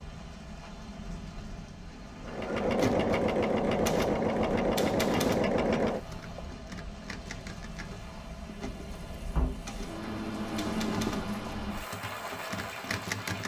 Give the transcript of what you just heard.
(no speech)